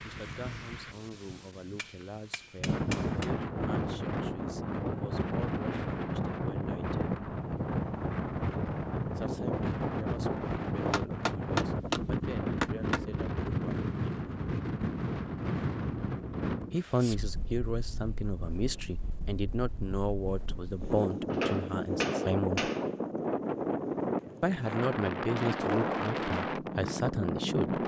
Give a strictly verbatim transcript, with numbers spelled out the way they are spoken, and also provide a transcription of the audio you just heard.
Mister Graham's own room overlooked a large square of wood-and shed-trees. It was all but furnished and well-lighted. Sir Simon had never spoken very well of Julius, but then he really said a good word for him. He found Missus Gilroy something of a mystery, and did not know what was the bond between her and Sir Simon. If I had not my business to look after, I certainly should,